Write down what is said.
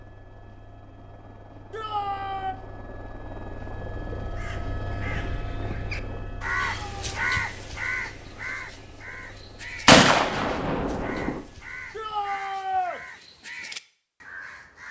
(no speech)